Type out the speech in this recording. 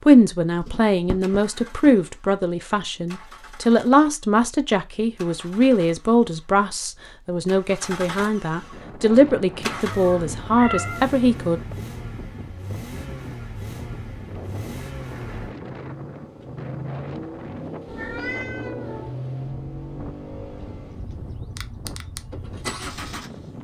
Winds were now playing in the most approved brotherly fashion, till at last Master Jacky, who was really as bold as brass, there was no getting behind that, deliberately kicked the ball as hard as ever he could.